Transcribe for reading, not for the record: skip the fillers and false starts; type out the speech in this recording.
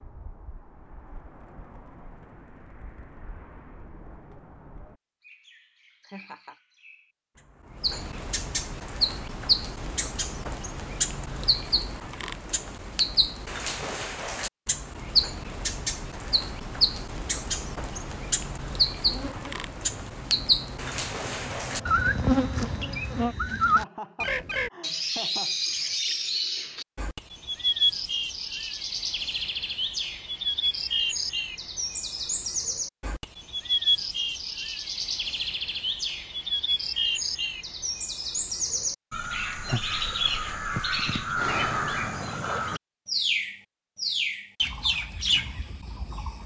(no speech)